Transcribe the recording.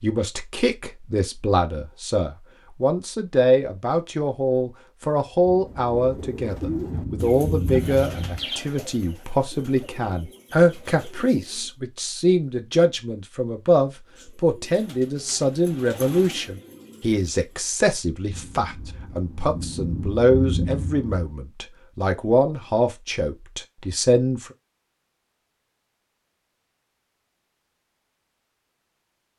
You must kick this bladder, sir, once a day about your hall for a whole hour together, with all the vigour and activity you possibly can. A caprice, which seemed a judgment from above, portended a sudden revolution. He is excessively fat, and puffs and blows every moment, like one half choked. Descend from